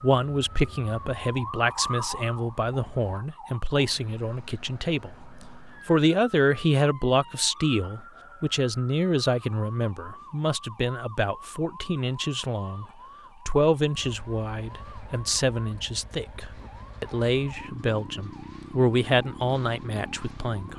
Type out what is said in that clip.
One was picking up a heavy blacksmith's anvil by the horn and placing it on a kitchen table. For the other, he had a block of steel, which, as near as I can remember, must have been about 14 inches long, 12 inches wide, and 7 inches thick. At Liège, Belgium, where we had an all-night match with playing cards.